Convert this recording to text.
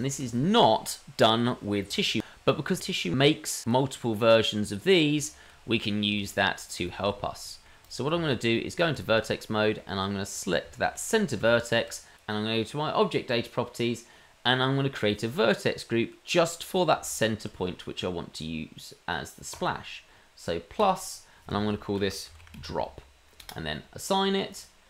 This is not done with tissue, but because tissue makes multiple versions of these, we can use that to help us. So what I'm going to do is go into vertex mode, and I'm going to select that center vertex, and I'm going to go to my object data properties, and I'm going to create a vertex group just for that center point which I want to use as the splash. So plus, and I'm going to call this drop, and then assign it,